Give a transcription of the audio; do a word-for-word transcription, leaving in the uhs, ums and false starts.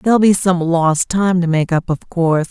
There'll be some lost time to make up, of course,